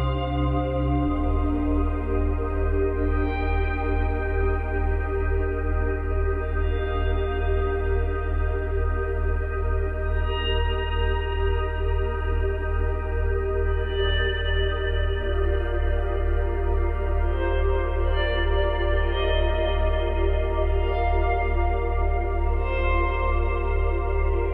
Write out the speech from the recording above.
(no speech)